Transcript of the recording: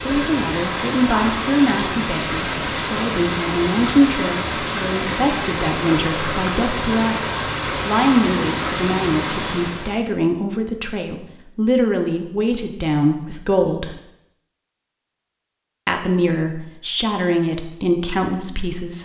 There is another written by Sir Matthew Baker, describing how the mountain trails were infested that winter by desperados, lying in wait for the miners who came staggering over the trail, literally weighted down with gold. At the mirror, shattering it in countless pieces.